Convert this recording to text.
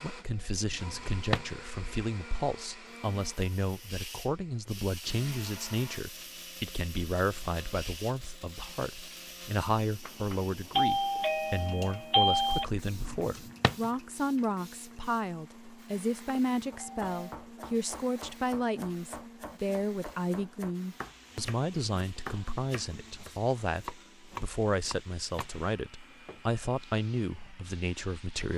What can physicians conjecture from feeling the pulse, unless they know that according as the blood changes its nature, it can be rarefied by the warmth of the heart in a higher or lower degree, and more or less quickly than before? Rocks on rocks piled, as if by magic spell, here scorched by lightnings, there with ivy green. It was my design to comprise in it all that, before I set myself to write it, I thought I knew of the nature of material.